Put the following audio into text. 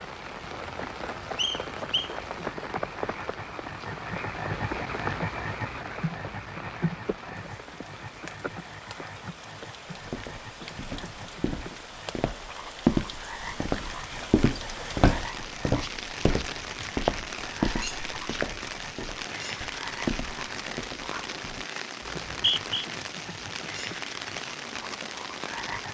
(no speech)